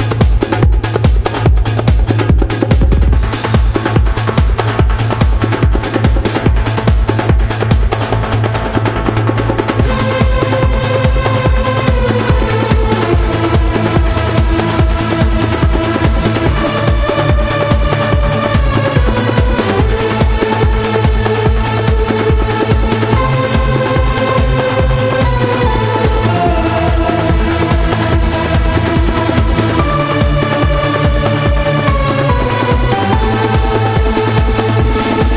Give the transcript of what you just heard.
(no speech)